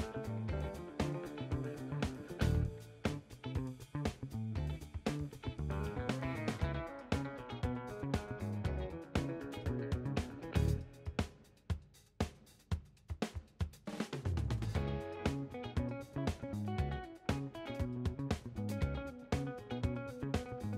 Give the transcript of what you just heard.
(no speech)